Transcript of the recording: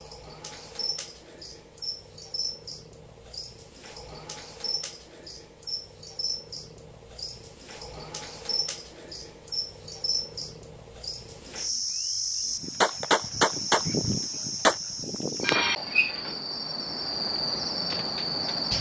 (no speech)